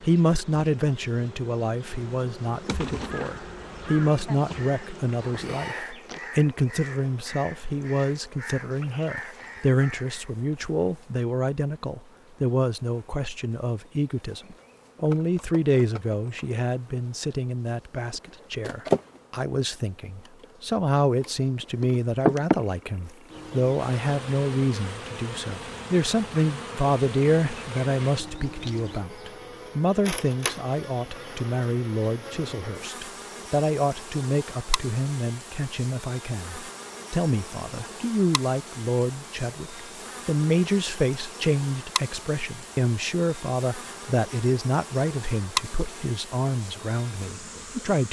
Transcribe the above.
He must not adventure into a life he was not fitted for. He must not wreck another's life. In considering himself, he was considering her. Their interests were mutual, they were identical. There was no question of egotism. Only 3 days ago she had been sitting in that basket chair. I was thinking. Somehow it seems to me that I rather like him, though I have no reason to do so. There's something, Father dear, that I must speak to you about. Mother thinks I ought to marry Lord Chislehurst, that I ought to make up to him and catch him if I can. Tell me, Father, do you like Lord Chadwick? The Major's face changed expression. I am sure, Father, that it is not right of him to put his arms round me. He tried